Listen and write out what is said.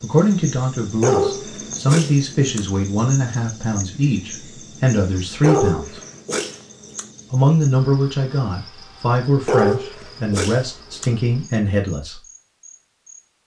According to Dr. Boulos, some of these fishes weighed 1.5 pounds each, and others 3 pounds. Among the number which I got, 5 were fresh, and the rest stinking and headless.